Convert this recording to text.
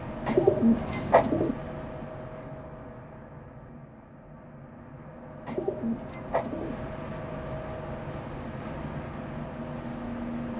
(no speech)